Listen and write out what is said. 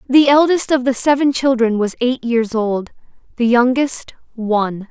The eldest of the 7 children was 8 years old, the youngest, 1.